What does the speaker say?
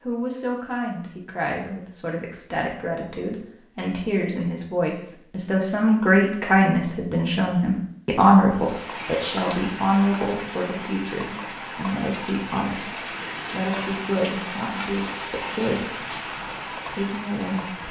"Who was so kind?" he cried, with a sort of ecstatic gratitude, and tears in his voice, as though some great kindness had been shown him. "Be honourable, but shall be honourable for the future. And let us be honest. Let us be good, not brutes, but good. Take me away.